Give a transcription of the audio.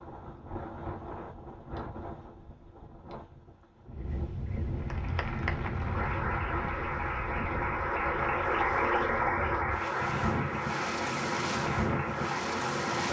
(no speech)